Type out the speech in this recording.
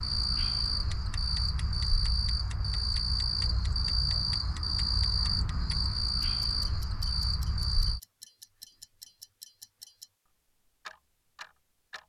(no speech)